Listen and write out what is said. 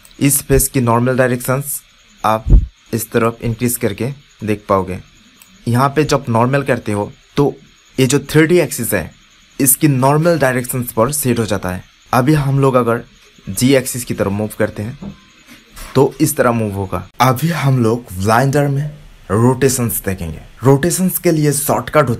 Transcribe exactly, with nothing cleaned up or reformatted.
इस फेस की normal directions आप इस तरफ इंक्रीज करके देख पाओगे। यहाँ पे जब नॉर्मल करते हो तो ये जो थ्री डी एक्सिस है इसकी नॉर्मल डायरेक्शंस पर सेट हो जाता है। अभी हम लोग अगर जी एक्सिस की तरफ मूव करते हैं तो इस तरह मूव होगा। अभी हम लोग ब्लेंडर में रोटेशंस देखेंगे। रोटेशंस के लिए शॉर्टकट